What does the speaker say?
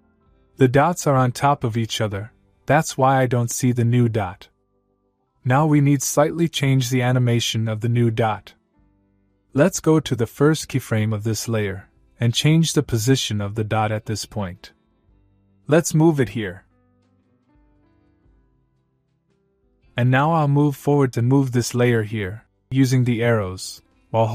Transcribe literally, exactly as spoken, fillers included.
The dots are on top of each other, that's why I don't see the new dot. Now we need slightly change the animation of the new dot. Let's go to the first keyframe of this layer, and change the position of the dot at this point. Let's move it here. And now I'll move forward to move this layer here, using the arrows.